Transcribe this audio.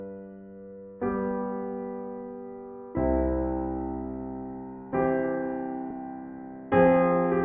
(no speech)